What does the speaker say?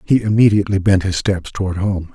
He immediately bent his steps toward home.